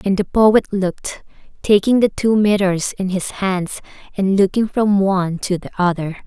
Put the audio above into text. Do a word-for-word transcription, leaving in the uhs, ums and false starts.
And the poet looked, taking the two mirrors in his hands and looking from one to the other.